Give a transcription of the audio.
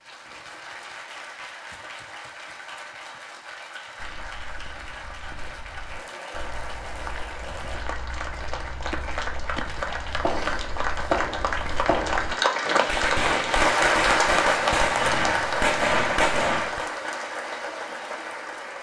(no speech)